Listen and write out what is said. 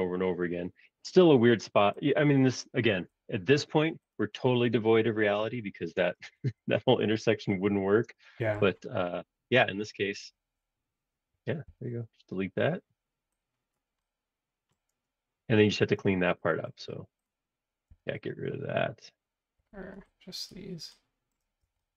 over and over again. It's still a weird spot. I mean, this again, at this point, we're totally devoid of reality because that whole intersection wouldn't work. Yeah. But yeah, in this case, yeah, there you go. Just delete that. And then you just have to clean that part up. So yeah, get rid of that. Or just these.